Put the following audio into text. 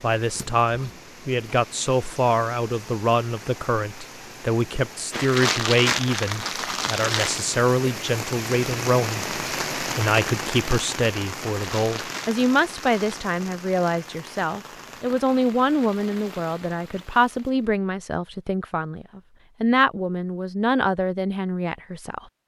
By this time, we had got so far out of the run of the current that we kept steerage way even at our necessarily gentle rate of rowing, and I could keep her steady for the goal. As you must by this time have realized yourself, there was only one woman in the world that I could possibly bring myself to think fondly of, and that woman was none other than Henriette herself.